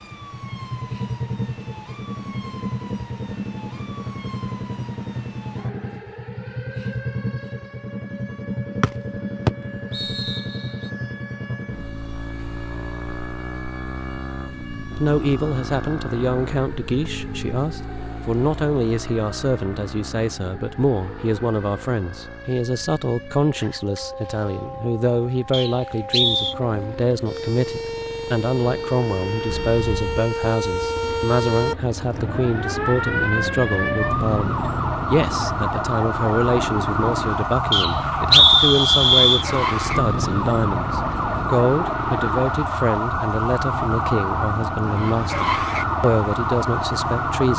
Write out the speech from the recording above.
No evil has happened to the young Count de Guiche, she asked, for not only is he our servant, as you say, sir, but more, he is one of our friends. He is a subtle, conscienceless Italian, who, though he very likely dreams of crime, dares not commit it, and unlike Cromwell, who disposes of both houses, Mazarin has had the Queen to support him in his struggle with Parliament. Yes, at the time of her relations with Monsieur de Buckingham, it had to do in some way with certain studs and diamonds. Gold, a devoted friend, and a letter from the king, her husband and master. Well, that he does not suspect treason.